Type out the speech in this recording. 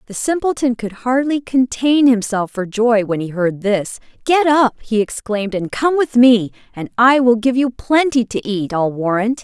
The simpleton could hardly contain himself for joy when he heard this. "Get up," he exclaimed, "and come with me, and I will give you plenty to eat, I'll warrant."